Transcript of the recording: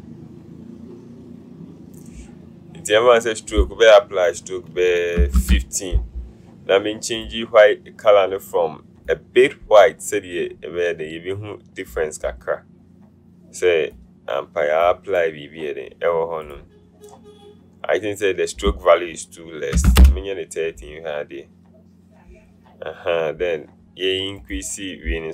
If you say stroke, we apply stroke be 15. That means change white color from a bit white. Say the even difference kakra. Say empire apply BB then. I think say the stroke value is too less. Meaning the 13 you had there. Then you increase it.